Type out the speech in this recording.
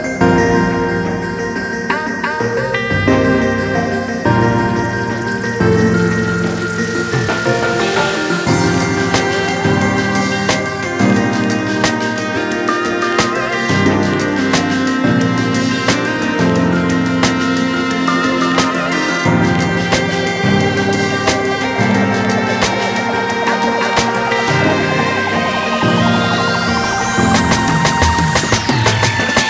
(no speech)